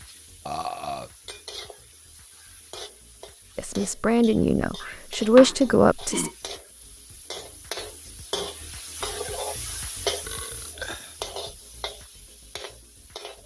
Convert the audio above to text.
Yes, Miss Brandon, you know, should wish to go up to...